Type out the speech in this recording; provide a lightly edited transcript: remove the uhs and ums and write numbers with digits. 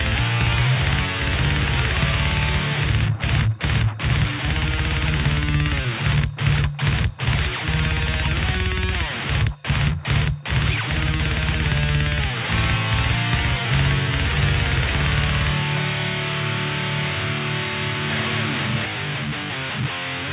(no speech)